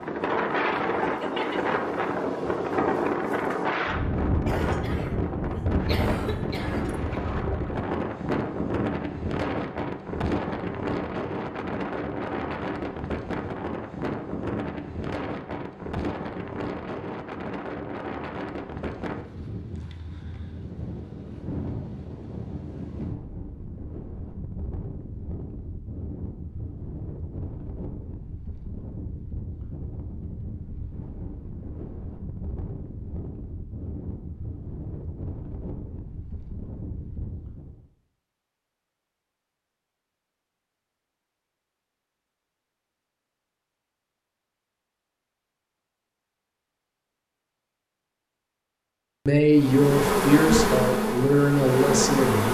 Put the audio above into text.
May your fears learn a lesson